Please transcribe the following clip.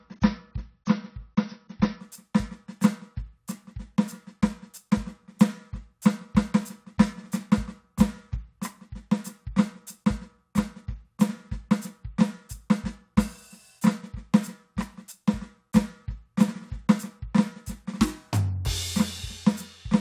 (no speech)